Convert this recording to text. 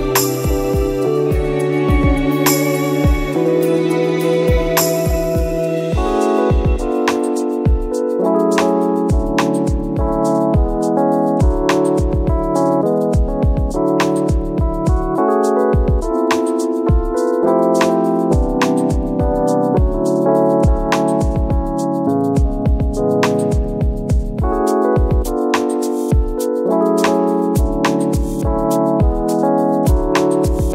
(no speech)